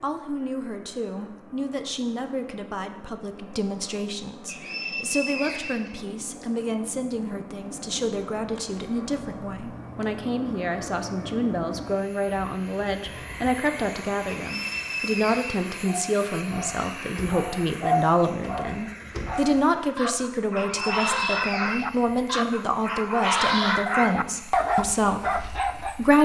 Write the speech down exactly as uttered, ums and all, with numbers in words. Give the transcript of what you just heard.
All who knew her, too, knew that she never could abide public demonstrations, so they left her in peace and began sending her things to show their gratitude in a different way. When I came here, I saw some June bells growing right out on the ledge, and I crept out to gather them. He did not attempt to conceal from himself that he hoped to meet Linda Oliver again. They did not give her secret away to the rest of the family, nor mention who the author was to any of their friends. Himself.